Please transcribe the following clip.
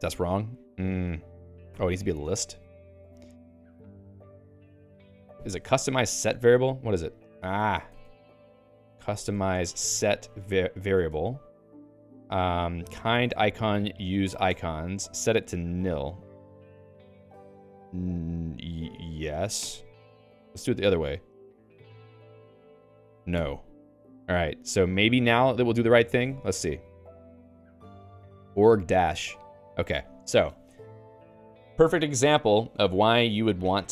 That's wrong. Oh, it needs to be a list. Is it customize set variable? What is it? Customize set variable. Kind icon, use icons. Set it to nil. Yes. Let's do it the other way. No. All right, so maybe now that we'll do the right thing. Let's see. Org dash. Okay, so perfect example of why you would want